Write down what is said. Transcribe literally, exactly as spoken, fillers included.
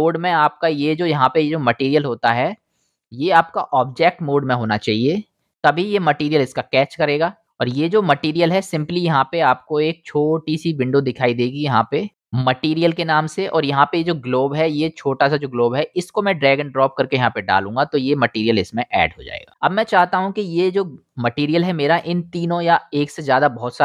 Mode में आपका ये जो यहाँ पे ये जो मटेरियल होता है ये आपका ऑब्जेक्ट मोड में होना चाहिए, तभी ये मटेरियल इसका कैच करेगा। और ये जो मटेरियल है सिंपली यहाँ पे आपको एक छोटी सी विंडो दिखाई देगी यहाँ पे मटेरियल के नाम से, और यहाँ पे जो ग्लोब है ये छोटा सा जो ग्लोब है इसको मैं ड्रैग एंड ड्रॉप करके यहाँ पे डालूंगा तो ये मटेरियल इसमें ऐड हो जाएगा। अब मैं चाहता हूँ कि ये जो मटेरियल है मेरा इन तीनों या एक से ज्यादा बहुत सारे